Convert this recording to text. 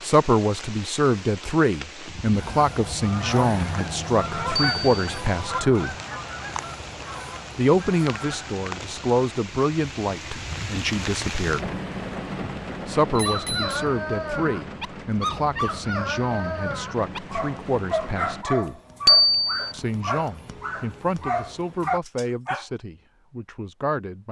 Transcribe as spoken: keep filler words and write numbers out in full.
Supper was to be served at three, and the clock of Saint Jean had struck three quarters past two. The opening of this door disclosed a brilliant light, and she disappeared. Supper was to be served at three, and the clock of Saint Jean had struck three quarters past two. Saint Jean, in front of the silver buffet of the city, which was guarded by